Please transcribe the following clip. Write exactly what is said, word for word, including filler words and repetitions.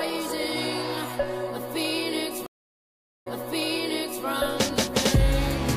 (no speech)